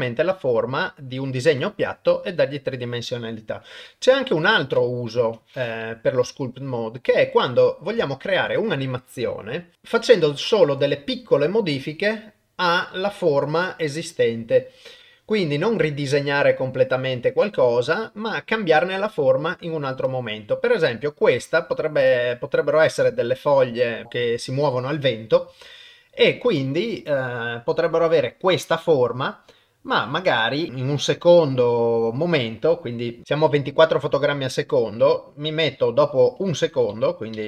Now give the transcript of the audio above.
la forma di un disegno piatto e dargli tridimensionalità. C'è anche un altro uso per lo Sculpt Mode, che è quando vogliamo creare un'animazione facendo solo delle piccole modifiche alla forma esistente. Quindi non ridisegnare completamente qualcosa, ma cambiarne la forma in un altro momento. Per esempio questa potrebbero essere delle foglie che si muovono al vento e quindi potrebbero avere questa forma, ma magari in un secondo momento, quindi siamo a 24 fotogrammi al secondo, mi metto dopo un secondo, quindi